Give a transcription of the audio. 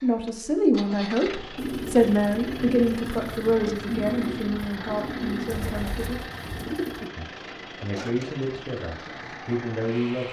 "Not a silly one, I hope," said Mary, beginning to pluck the roses again and feeling her heart beat uncomfortably. "And agree to live together, even though you love